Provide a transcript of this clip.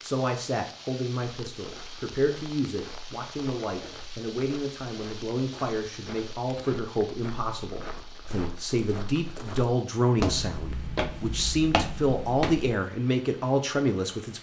So I sat, holding my pistol, prepared to use it, watching the light, and awaiting the time when the glowing fire should make all further hope impossible, save a deep, dull, droning sound, which seemed to fill all the air and make it all tremulous with its